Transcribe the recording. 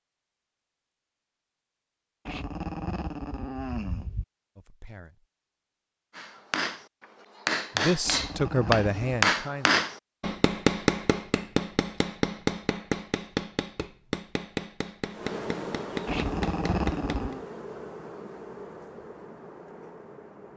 of a parrot. This took her by the hand kindly.